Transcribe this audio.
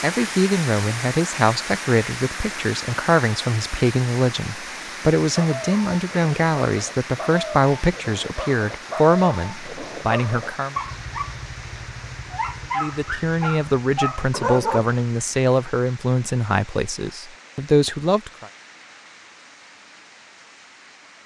Every heathen Roman had his house decorated with pictures and carvings from his pagan religion, but it was in the dim underground galleries that the first Bible pictures appeared. For a moment, finding her karma, the tyranny of the rigid principles governing the sale of her influence in high places, of those who loved Christ.